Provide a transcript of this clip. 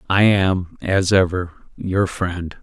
I am, as ever, your friend,